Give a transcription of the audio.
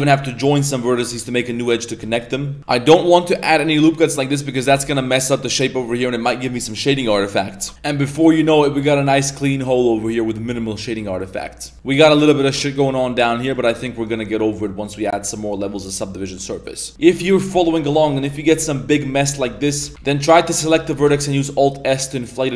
I'm gonna have to join some vertices to make a new edge to connect them. I don't want to add any loop cuts like this because that's gonna mess up the shape over here and it might give me some shading artifacts. And before you know it, we got a nice clean hole over here with minimal shading artifacts. We got a little bit of shit going on down here, but I think we're gonna get over it once we add some more levels of subdivision surface. If you're following along and if you get some big mess like this, then try to select the vertex and use Alt-S to inflate it